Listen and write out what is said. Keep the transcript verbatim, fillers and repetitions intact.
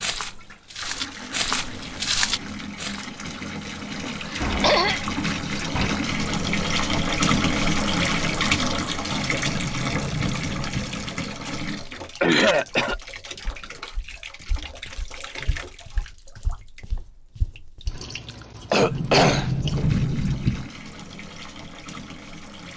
(no speech)